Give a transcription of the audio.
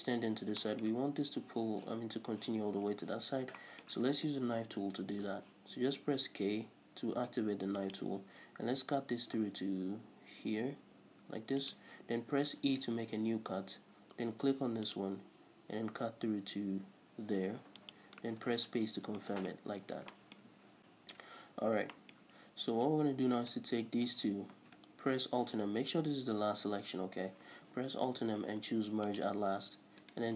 extend into the side. We want this to to continue all the way to that side. So let's use the knife tool to do that. So just press K to activate the knife tool, and let's cut this through to here like this. Then press E to make a new cut, then click on this one and then cut through to there, then press space to confirm it like that. Alright, so what we're going to do now is to take these two, press Alt and M, make sure this is the last selection, okay? Press Alt and M and choose merge at last, and then